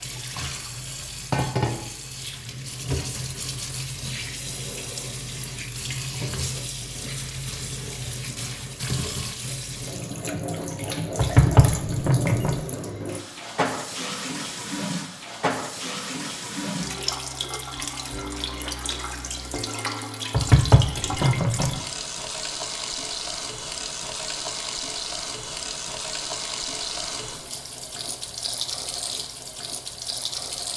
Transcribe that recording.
(no speech)